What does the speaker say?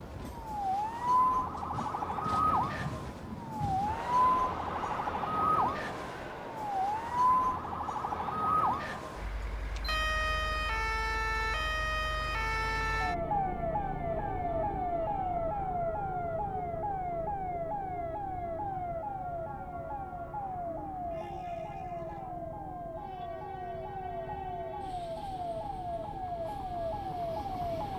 (no speech)